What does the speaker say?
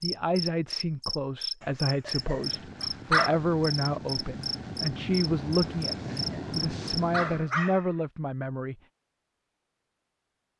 The eyes I had seen closed, as I had supposed, forever were now open, and she was looking at me with a smile that has never left my memory.